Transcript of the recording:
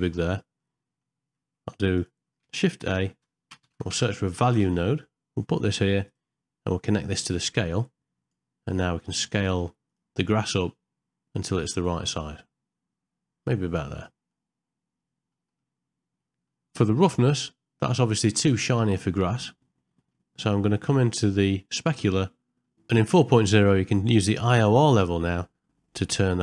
big there. I'll do Shift A. We'll search for a value node. We'll put this here and we'll connect this to the scale. And now we can scale the grass up until it's the right size. Maybe about there. For the roughness, that's obviously too shiny for grass. So I'm going to come into the specular, and in 4.0 you can use the IOR level now to turn that